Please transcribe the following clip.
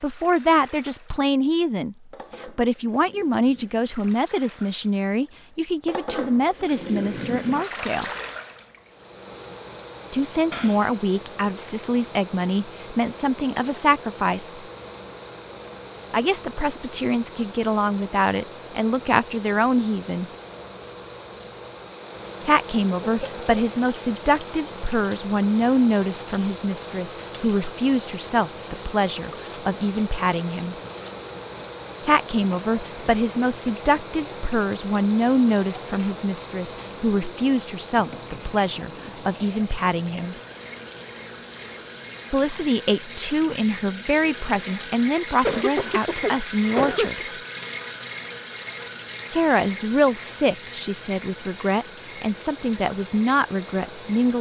Before that, they're just plain heathen. But if you want your money to go to a Methodist missionary, you can give it to the Methodist minister at Markdale. 2 cents more a week out of Cicely's egg money meant something of a sacrifice. I guess the Presbyterians could get along without it and look after their own heathen. Pat came over, but his most seductive purrs won no notice from his mistress, who refused herself the pleasure of even patting him. Pat came over, but his most seductive purrs won no notice from his mistress, who refused herself the pleasure of even patting him. Felicity ate 2 in her very presence and then brought the rest out to us in the orchard. "Tara is real sick," she said with regret, and something that was not regret mingled